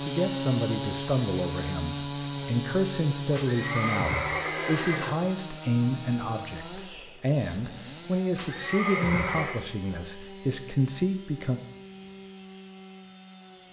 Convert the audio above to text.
to get somebody to stumble over him and curse him steadily for an hour is his highest aim and object, and when he has succeeded in accomplishing this, his conceit becomes